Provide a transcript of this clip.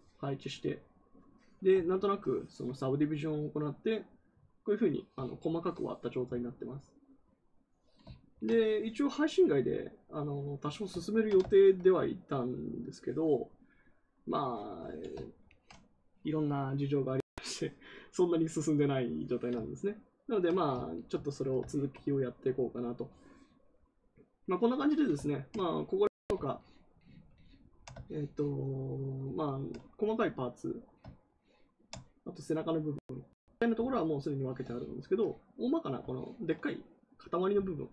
配置して、で、なんとなくそのサブディビジョンを行って、こういうふうに細かく割った状態になってます。で、一応配信外で多少進める予定ではいたんですけど、まあ、いろんな事情がありまして、そんなに進んでない状態なんですね。なので、まあ、ちょっとそれを続きをやっていこうかなと。まあ、こんな感じでですね、まあ、こことか、まあ、細かいパーツ、あと背中の部分、みたいなところはもうすでに分けてあるんですけど、大まかなこのでっかい塊の部分、